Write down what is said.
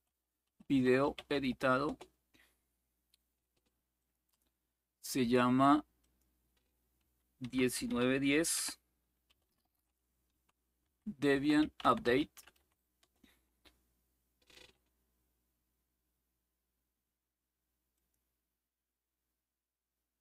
video editado. Se llama 1910 Debian Update.